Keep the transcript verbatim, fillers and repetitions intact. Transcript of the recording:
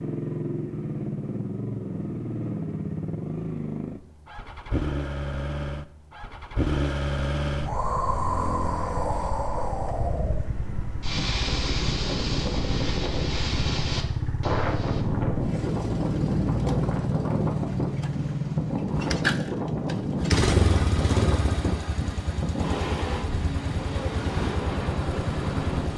(no speech)